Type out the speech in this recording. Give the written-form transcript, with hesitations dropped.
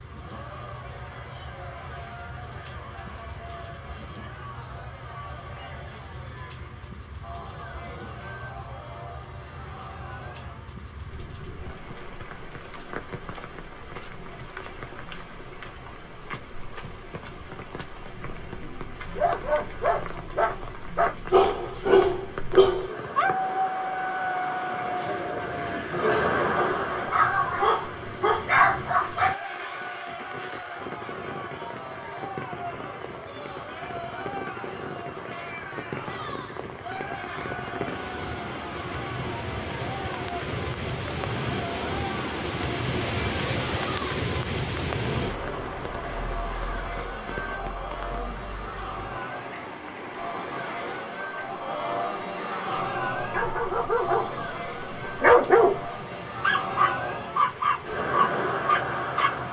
(no speech)